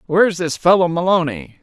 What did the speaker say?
Where's this fellow Maloney?